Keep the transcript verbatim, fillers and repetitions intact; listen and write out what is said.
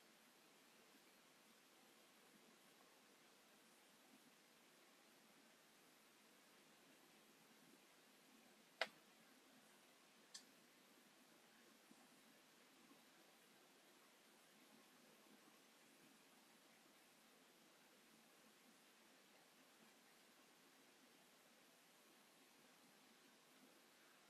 (no speech)